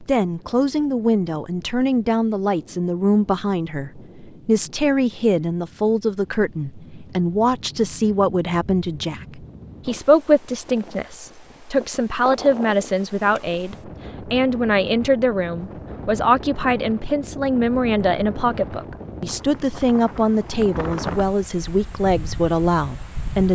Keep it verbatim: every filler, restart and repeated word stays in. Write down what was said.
Then, closing the window and turning down the lights in the room behind her, Miss Terry hid in the folds of the curtain and watched to see what would happen to Jack. He spoke with distinctness, took some palliative medicines without aid, and when I entered the room, was occupied in penciling memoranda in a pocketbook. He stood the thing up on the table as well as his weak legs would allow, and